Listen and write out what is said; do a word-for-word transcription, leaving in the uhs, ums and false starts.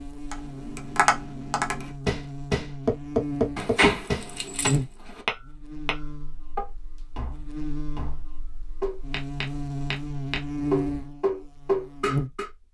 (no speech)